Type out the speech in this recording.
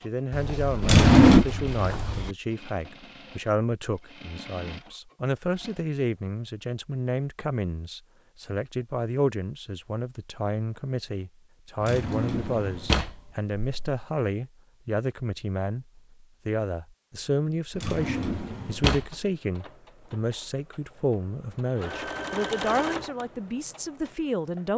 She then handed our most official knight to the chief hag, which Almah took in silence. On the first of these evenings a gentleman named Cummins, selected by the audience as one of the tying committee, tied one of the brothers, and a Mr. Hulley, the other committee man, the other. The ceremony of separation is with the Kosekin the most sacred form of marriage. But the darlings are like the beasts of the field, and don't